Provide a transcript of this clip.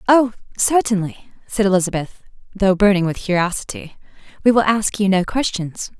"Oh, certainly," said Elizabeth, though burning with curiosity. "We will ask you no questions."